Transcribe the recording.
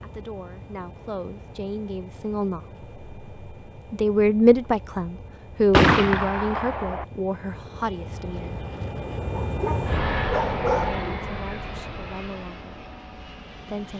At the door, now closed, Jane gave a single knock. They were admitted by Clem, who, in regarding Kirkwood, wore her haughtiest demeanor. Silence around her circle ran no longer. Then said